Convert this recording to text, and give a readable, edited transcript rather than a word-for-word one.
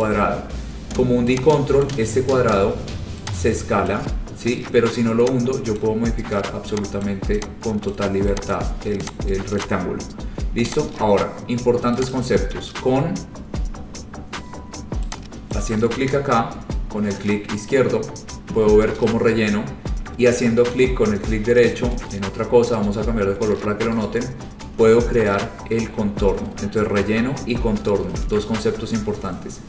cuadrado. Como hundí control, este cuadrado se escala, ¿sí? Pero si no lo hundo, yo puedo modificar absolutamente con total libertad el rectángulo. ¿Listo? Ahora, importantes conceptos. Haciendo clic acá, con el clic izquierdo, puedo ver cómo relleno, y haciendo clic con el clic derecho en otra cosa, vamos a cambiar de color para que lo noten, puedo crear el contorno. Entonces relleno y contorno, dos conceptos importantes.